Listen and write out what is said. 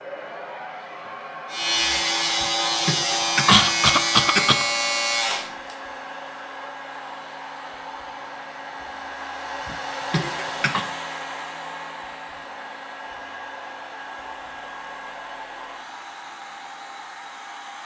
(no speech)